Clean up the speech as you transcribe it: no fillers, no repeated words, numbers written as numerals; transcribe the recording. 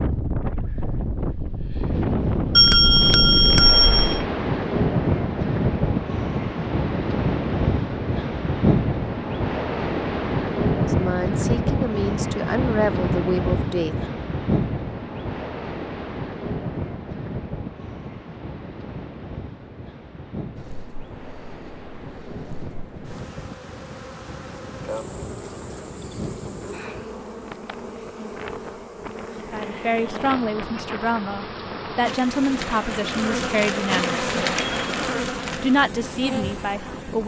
His mind seeking a means to unravel the web of death. Very strongly with Mr. Brownlow. That gentleman's proposition was carried unanimously. Do not deceive me by